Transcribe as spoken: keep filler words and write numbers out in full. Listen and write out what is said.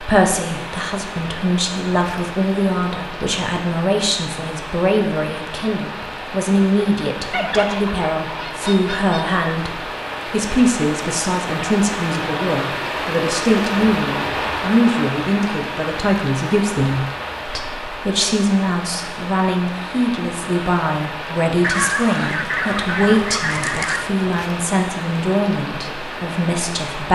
Percy, the husband whom she loved with all the ardour which her admiration for his bravery had kindled, was in immediate, deadly peril through her hand. His pieces, besides intrinsic musical work, have a distinct meaning, usually indicated by the titles he gives them, which sees a mouse running heedlessly by, ready to spring, yet waiting with that feline sense of enjoyment, of mischief.